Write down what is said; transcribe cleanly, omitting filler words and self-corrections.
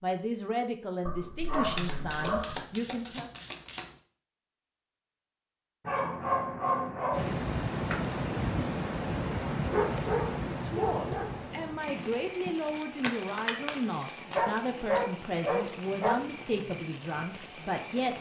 By these radical and distinguishing signs, you can tell. Small. Am I greatly lowered in your eyes or not? Another person present was unmistakably drunk, but yet